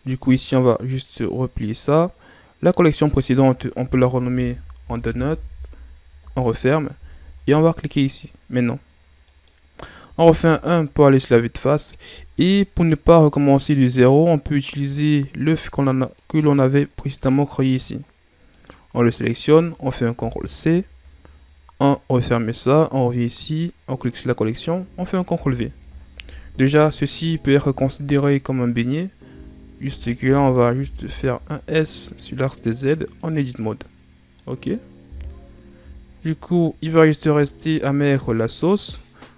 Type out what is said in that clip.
Du coup, ici, on va juste replier ça. La collection précédente, on peut la renommer en Donut. On referme. Et on va cliquer ici. Maintenant, on refait un pour aller sur la vue de face. Et pour ne pas recommencer de zéro, on peut utiliser l'œuf que l'on avait précédemment créé ici. On le sélectionne, on fait un CTRL-C. On referme ça, on revient ici, on clique sur la collection, on fait un CTRL-V. Déjà, ceci peut être considéré comme un beignet. Juste que là, on va juste faire un S sur l'axe des Z en Edit Mode. Ok. Du coup, il va juste rester à mettre la sauce.